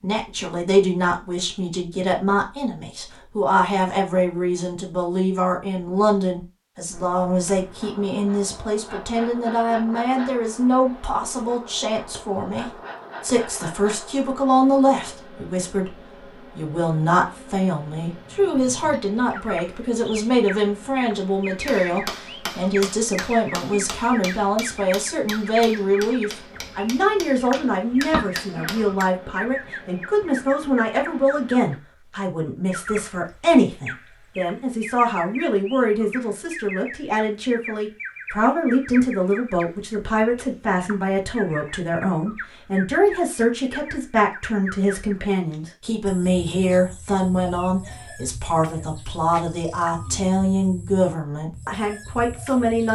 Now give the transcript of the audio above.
Naturally, they do not wish me to get at my enemies, who I have every reason to believe are in London. As long as they keep me in this place pretending that I am mad, there is no possible chance for me. 6, the first cubicle on the left, he whispered. You will not fail me. True, his heart did not break, because it was made of infrangible material, and his disappointment was counterbalanced by a certain vague relief. I'm 9 years old and I've never seen a real live pirate, and goodness knows when I ever will again. I wouldn't miss this for anything. Then, as he saw how really worried his little sister looked, he added cheerfully, Prowler leaped into the little boat which the pirates had fastened by a tow rope to their own, and during his search he kept his back turned to his companions. Keeping me here, Thun went on, is part of the plot of the Italian government. I had quite so many